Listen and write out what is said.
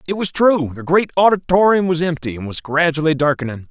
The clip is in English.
It was true. The great auditorium was empty and was gradually darkening.